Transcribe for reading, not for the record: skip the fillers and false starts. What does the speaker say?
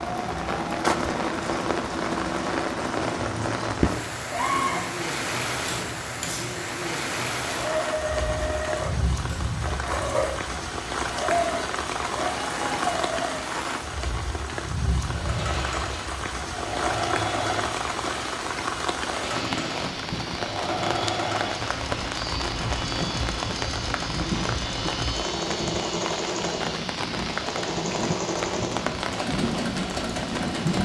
(no speech)